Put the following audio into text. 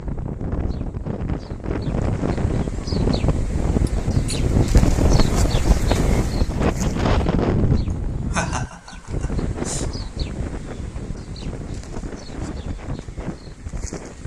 (no speech)